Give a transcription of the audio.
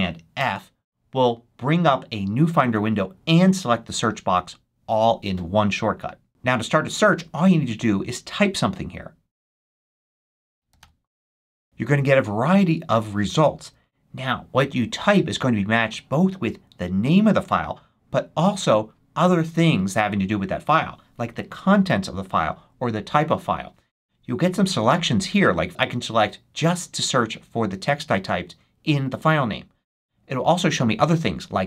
Command F will bring up a new Finder window and select the search box all in one shortcut. Now to start a search, all you need to do is type something here. You're going to get a variety of results. Now what you type is going to be matched both with the name of the file but also other things having to do with that file, like the contents of the file or the type of file. You'll get some selections here, like I can select just to search for the text I typed in the file name. It will also show me other things like